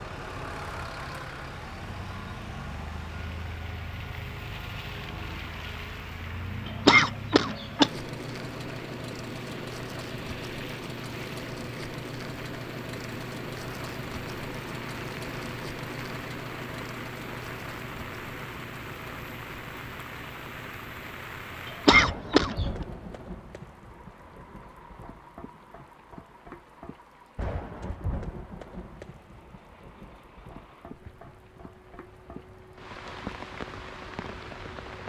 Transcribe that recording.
(no speech)